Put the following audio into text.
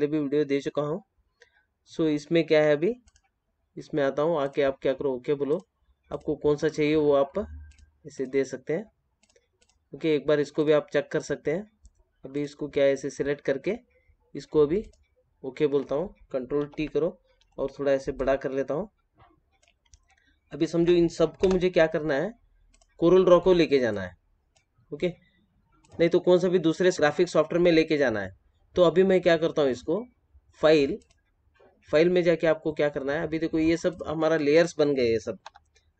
भी वीडियो दे चुका हूँ। सो इसमें क्या है, अभी इसमें आता हूँ, आके आप क्या करो, ओके बोलो, आपको कौन सा चाहिए वो आप इसे दे सकते हैं। ओके, एक बार इसको भी आप चेक कर सकते हैं। अभी इसको क्या है, ऐसे सिलेक्ट करके इसको अभी ओके बोलता हूँ, Ctrl+T करो और थोड़ा ऐसे बड़ा कर लेता हूँ। अभी समझो इन सबको मुझे क्या करना है, कोरल ड्रॉ को लेके जाना है। ओके, नहीं तो कौन सा भी दूसरे ग्राफिक सॉफ्टवेयर में लेके जाना है। तो अभी मैं क्या करता हूँ, इसको फाइल में जाके आपको क्या करना है, अभी देखो ये सब हमारा लेयर्स बन गए, ये सब